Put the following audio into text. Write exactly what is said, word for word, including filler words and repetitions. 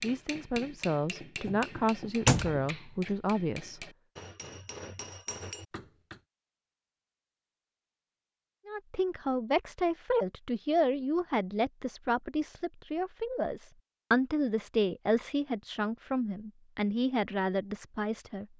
These things by themselves did not constitute a girl, which was obvious. Not think how vexed I felt to hear you had let this property slip through your fingers. Until this day Elsie had shrunk from him, and he had rather despised her.